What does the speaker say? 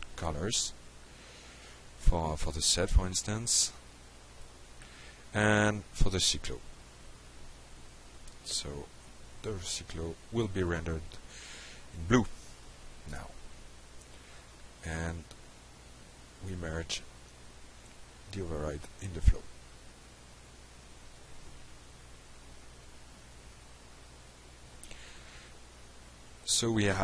colors for the set, for instance, and for the cyclo. So the cyclo will be rendered in blue now, and we merge the override in the flow. So we have